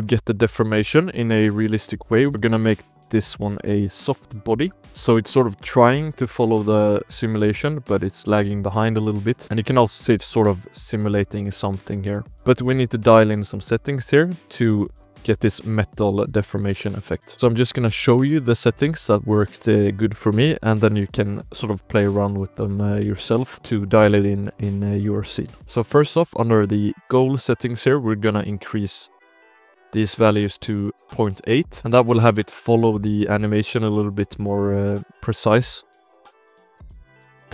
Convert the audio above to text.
get the deformation in a realistic way, we're gonna make this one a soft body. So it's sort of trying to follow the simulation, but it's lagging behind a little bit. And you can also see it's sort of simulating something here. But we need to dial in some settings here to get this metal deformation effect. So I'm just gonna show you the settings that worked good for me, and then you can sort of play around with them yourself to dial it in your scene. So first off, under the goal settings here, we're gonna increase these values to 0.8, and that will have it follow the animation a little bit more precise.